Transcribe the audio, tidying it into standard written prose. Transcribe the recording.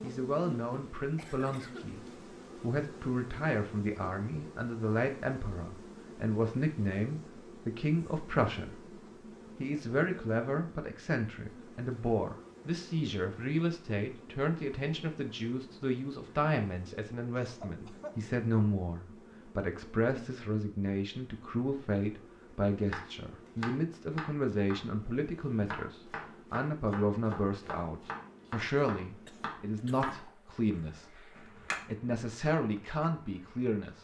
is a well-known Prince Polonsky, who had to retire from the army under the late Emperor and was nicknamed the King of Prussia. He is very clever but eccentric and a bore. This seizure of real estate turned the attention of the Jews to the use of diamonds as an investment. He said no more, but expressed his resignation to cruel fate by a gesture. In the midst of a conversation on political matters, Anna Pavlovna burst out. For surely it is not cleanness. It necessarily can't be clearness.